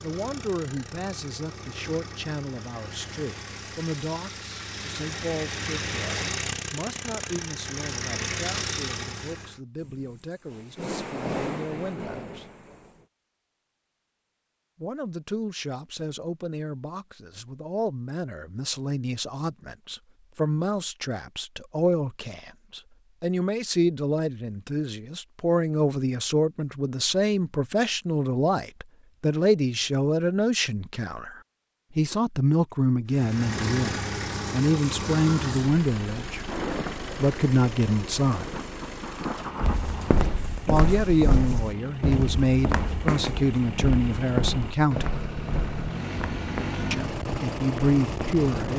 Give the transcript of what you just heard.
The wanderer who passes up the short channel of our street, from the docks to St. Paul's Churchyard, must not be misled by the crowd here that evokes the bibliothecaries displayed in their windows. One of the tool shops has open air boxes with all manner of miscellaneous oddments, from mouse traps to oil cans, and you may see delighted enthusiasts poring over the assortment with the same professional delight that ladies show at a notion counter. He sought the milk room again at the inn, and even sprang to the window ledge, but could not get inside. While yet a young lawyer, he was made prosecuting attorney of Harrison County. If you breathe pure